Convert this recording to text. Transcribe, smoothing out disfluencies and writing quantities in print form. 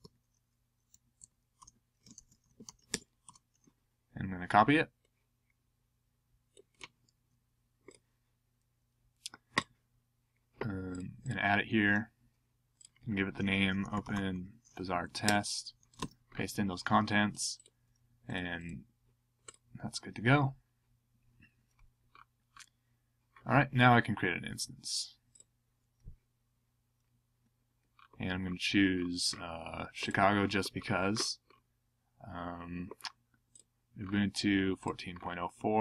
And I'm going to copy it. And add it here. And give it the name Open Bazaar Test. Paste in those contents. And that's good to go. Alright, now I can create an instance. And I'm going to choose Chicago just because. Ubuntu 14.04.